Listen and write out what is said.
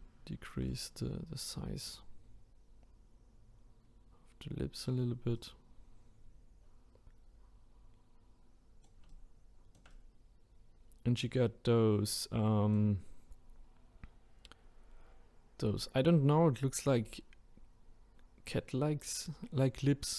decrease the size of the lips a little bit. And you get those I don't know, it looks like cat-like lips.